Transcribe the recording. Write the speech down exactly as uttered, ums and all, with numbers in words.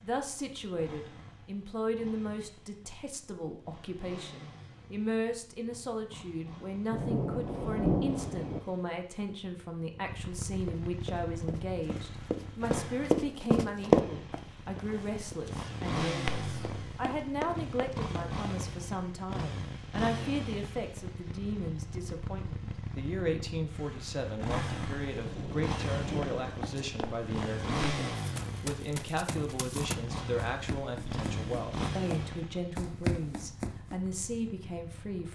Thus situated, employed in the most detestable occupation, immersed in a solitude where nothing could for an instant call my attention from the actual scene in which I was engaged, my spirits became unequal. I grew restless and nervous. I had now neglected my promise for some time, and I feared the effects of the demon's disappointment. The year eighteen forty-seven marked a period of great territorial acquisition by the American people, with incalculable additions to their actual and potential wealth. They to a gentle breeze, and the sea became free